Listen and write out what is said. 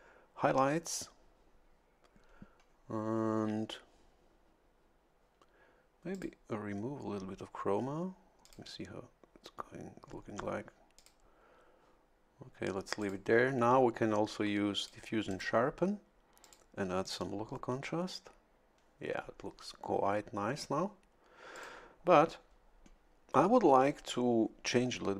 highlights, and maybe remove a little bit of chroma. Let me see how it's looking like. Okay, let's leave it there. Now we can also use diffuse and sharpen and add some local contrast. Yeah, it looks quite nice now. But I would like to change a little